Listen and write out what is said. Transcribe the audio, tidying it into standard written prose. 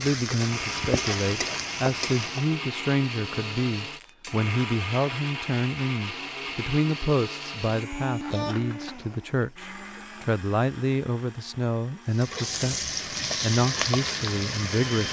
They began to speculate as to who the stranger could be, when he beheld him turn in between the posts by the path that leads to the church, tread lightly over the snow and up the steps, and knock hastily and vigorously